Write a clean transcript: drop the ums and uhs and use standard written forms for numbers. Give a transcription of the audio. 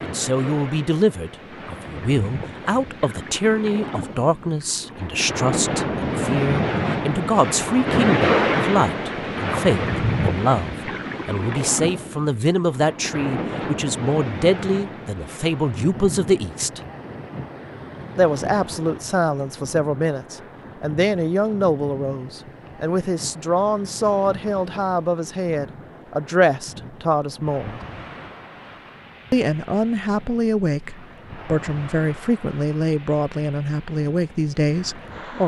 and so you will be delivered, if you will, out of the tyranny of darkness and distrust and fear into God's free kingdom of light and faith and love, and will be safe from the venom of that tree which is more deadly than the fabled upas of the East. There was absolute silence for several minutes, and then a young noble arose, and with his drawn sword held high above his head, addressed Tardis Mold. And unhappily awake, Bertram very frequently lay broadly and unhappily awake these days, or